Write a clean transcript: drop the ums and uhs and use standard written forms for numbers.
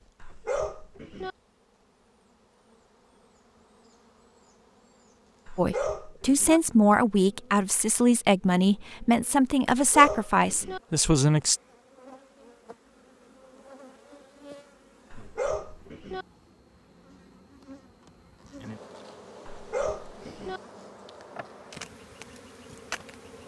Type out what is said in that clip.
Boy. 2 cents more a week out of Cicely's egg money meant something of a sacrifice. This was an